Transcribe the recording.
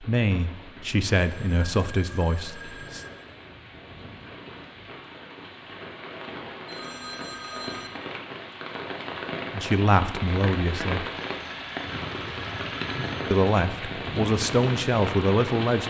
"May," she said in her softest voice. And she laughed melodiously. To the left was a stone shelf with a little ledge